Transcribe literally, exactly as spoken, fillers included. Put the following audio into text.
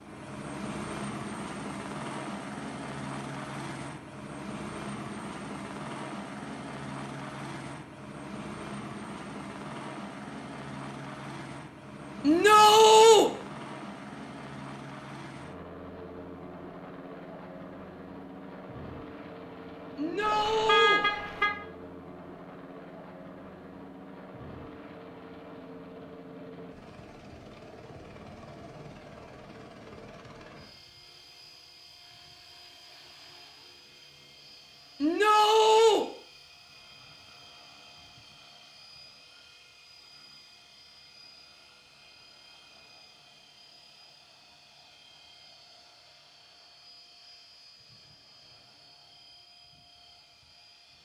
No! No! No!